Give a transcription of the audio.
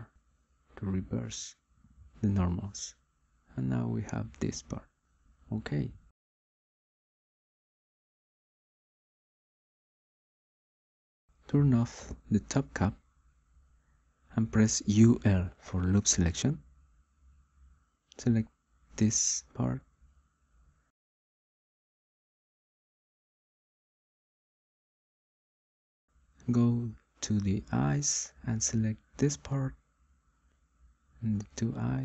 to reverse the normals. And now we have this part. Okay. Turn off the top cap and press UL for loop selection. Select this part. Go to the eyes and select this part and the two eyes.